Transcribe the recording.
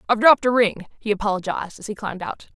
"I've dropped a ring," he apologized as he climbed out.